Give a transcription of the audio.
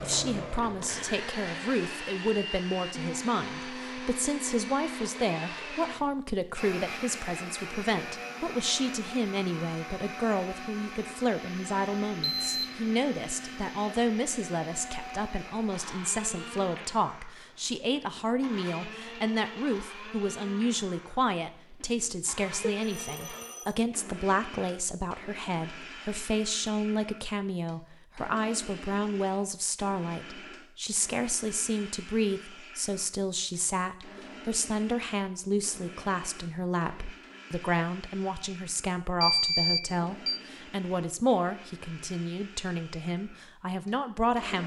If she had promised to take care of Ruth, it would have been more to his mind. But since his wife was there, what harm could accrue that his presence would prevent? What was she to him anyway but a girl with whom he could flirt in his idle moments? He noticed that although Mrs. Levice kept up an almost incessant flow of talk, she ate a hearty meal, and that Ruth, who was unusually quiet, tasted scarcely anything. Against the black lace about her head, her face shone like a cameo, her eyes were brown wells of starlight. She scarcely seemed to breathe, so still she sat, her slender hands loosely clasped in her lap, the ground, and watching her scamper off to the hotel. And what is more, he continued, turning to him, I have not brought a hamper.